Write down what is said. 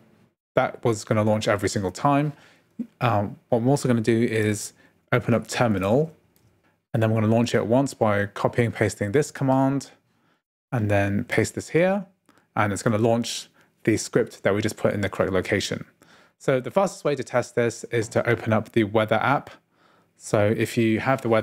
that was going to launch every single time. What I'm also going to do is open up terminal, and then we're going to launch it once by copying and pasting this command, and then paste this here, and it's going to launch the script that we just put in the correct location. So the fastest way to test this is to open up the weather app. So if you have the weather